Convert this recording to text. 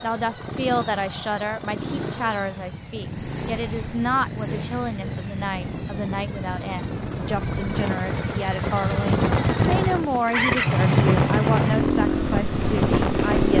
Thou dost feel that I shudder, my teeth chatter as I speak, yet it is not with the chilliness of the night without end. Just and generous," he added heartily. "Say no more, he deserves you. I want no sacrifice to do thee. I yield.